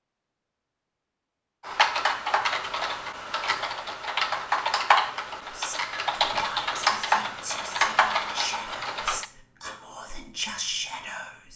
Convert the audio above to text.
Sometimes the things you see in the shadows are more than just shadows.